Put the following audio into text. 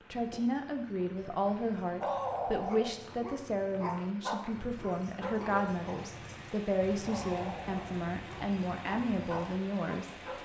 Troutina agreed with all her heart, but wished that the ceremony should be performed at her godmother's, the fairy Soussio, handsomer and more amiable than yours.